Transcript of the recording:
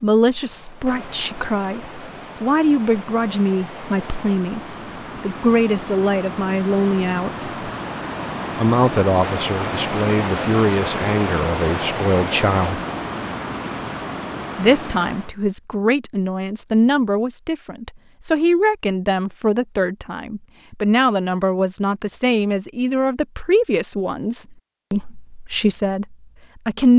"Malicious sprite," she cried, "why do you begrudge me my playmates, the greatest delight of my lonely hours?" A mounted officer displayed the furious anger of a spoiled child. This time, to his great annoyance, the number was different, so he reckoned them for the third time. But now the number was not the same as either of the previous ones. She said, "I cannot